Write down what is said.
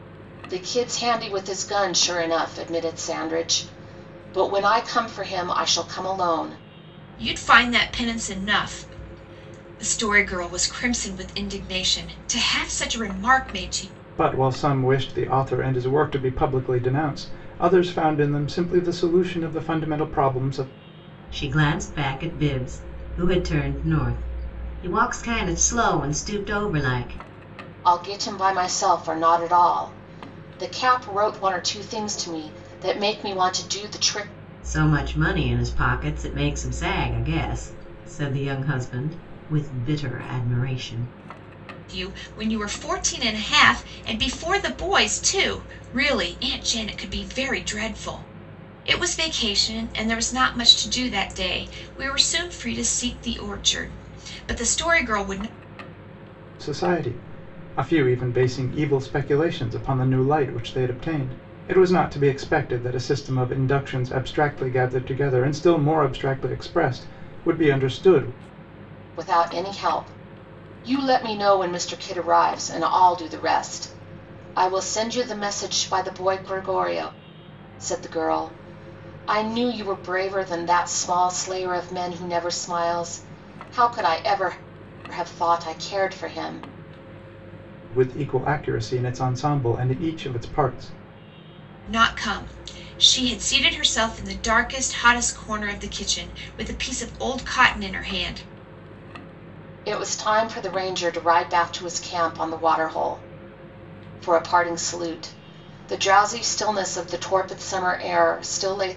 "The kid's handy with his gun, sure enough," admitted Sandridge. "But when I come for him, I shall come alone." "You'd find that penance enough." The Story Girl was crimson with indignation. To have such a remark made to you. But while some wished the author and his work to be publicly denounced, others found in them simply the solution of the fundamental problems of... She glanced back at Bibbs, who had turned north. "He walks kind of slow and stooped over like." "I'll get him by myself or not at all. The Cap wrote 1 or 2 things to me that make me want to do the trick." "So much money in his pockets it makes him sag, I guess," said the young husband, with bitter admiration. "You when you were 14 and a half, and before the boys, too. Really, Aunt Janet could be very dreadful." It was vacation, and there was not much to do that day. We were soon free to seek the orchard. But the Story Girl would not... Society. A few even basing evil speculations upon the new light which they had obtained. It was not to be expected that a system of inductions abstractly gathered together and still more abstractly expressed would be understood without any help. "You let me know when Mr. Kidd arrives, and I'll do the rest. I will send you the message by the boy Gregorio," said the girl. "I knew you were braver than that small slayer of men who never smiles. How could I ever have thought I cared for him?" With equal accuracy in its ensemble and in each of its parts. Not come. She had seated herself in the darkest, hottest corner of the kitchen, with a piece of old cotton in her hand. It was time for the ranger to ride back to his camp on the waterhole for a parting salute. The drowsy stillness of the torpid summer air still lay